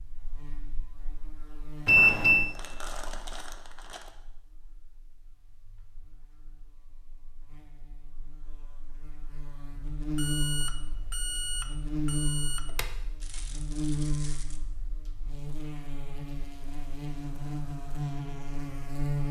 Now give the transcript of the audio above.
(no speech)